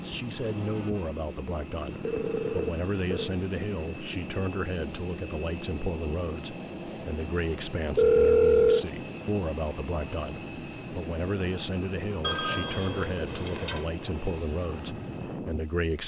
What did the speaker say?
She said no more about the Black Dot, but whenever they ascended a hill, she turned her head to look at the lights in Portland roads and the gray expanse of intervening city. More about the Black Dot, but whenever they ascended a hill, she turned her head to look at the lights in Portland roads and the gray